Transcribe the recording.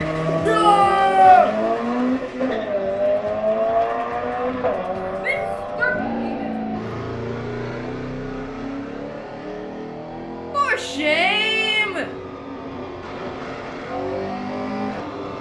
For shame!